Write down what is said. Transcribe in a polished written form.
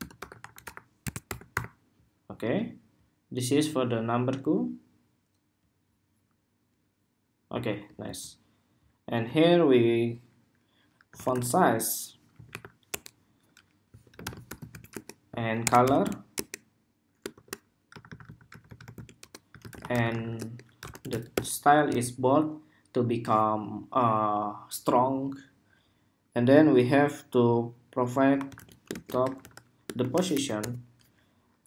Okay, this is for the number 2. Okay, nice. And here we font size and color and the style is bold to become strong, and then we have to provide the position